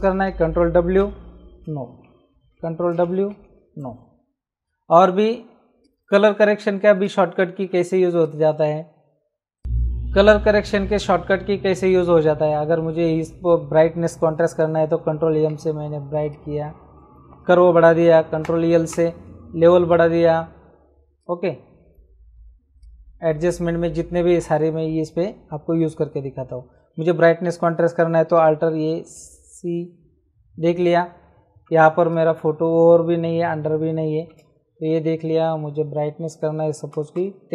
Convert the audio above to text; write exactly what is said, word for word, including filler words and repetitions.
करना है, control W no, control W no. और भी कलर करेक्शन का भी शॉर्टकट की कैसे यूज़ हो जाता है, कलर करेक्शन के शॉर्टकट की कैसे यूज़ हो जाता है। अगर मुझे इसको ब्राइटनेस कॉन्ट्रास्ट करना है तो कंट्रोल एम से मैंने ब्राइट किया, कर्व बढ़ा दिया, कंट्रोल एल से लेवल बढ़ा दिया, ओके। एडजस्टमेंट में जितने भी सारे मैं ये इस पर आपको यूज़ करके दिखाता हूँ। मुझे ब्राइटनेस कॉन्ट्रास्ट करना है तो अल्टर ये सी देख लिया, यहाँ पर मेरा फ़ोटो ओवर भी नहीं है अंडर भी नहीं है, तो ये देख लिया। मुझे ब्राइटनेस करना है सपोज की